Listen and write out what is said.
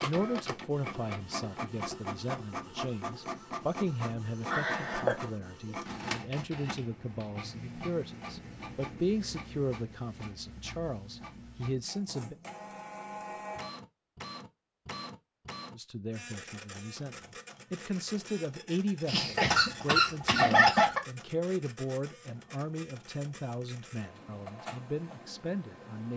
In order to fortify himself against the resentment of James, Buckingham had affected popularity and entered into the cabals of the Puritans; but being secure of the confidence of Charles, he had since abandoned to their hatred and resentment. It consisted of 80 vessels, great and small, and carried aboard an army of 10,000 men. Parliament had been expended on